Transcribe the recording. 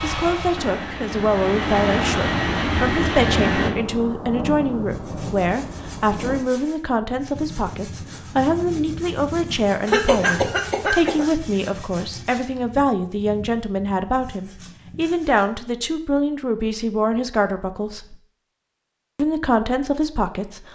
His clothes I took, as well as that I should, from his bedchamber into an adjoining room, where, after removing the contents of his pockets, I hung them neatly over a chair and departed, taking with me, of course, everything of value the young gentleman had about him, even down to the 2 brilliant rubies he wore in his garter buckles.